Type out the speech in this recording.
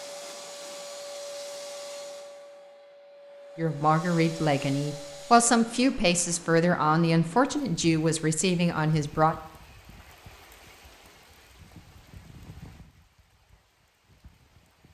Your Marguerite Blakeney. While some few paces further on, the unfortunate Jew was receiving on his broad...